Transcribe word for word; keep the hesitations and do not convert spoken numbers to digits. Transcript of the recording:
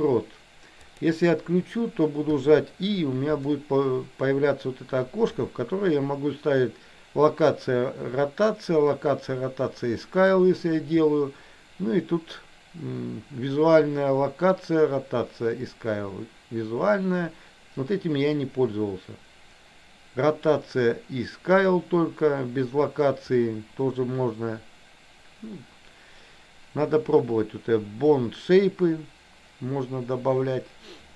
рот. Если я отключу, то буду жать И, и у меня будет появляться вот это окошко, в которое я могу ставить локация, ротация, локация, ротация и скайл, если я делаю. Ну и тут м, визуальная локация, ротация и скайл. Визуальная. Вот этим я не пользовался. Ротация и скайл только, без локации тоже можно. Надо пробовать. Вот это бонд шейпы можно добавлять.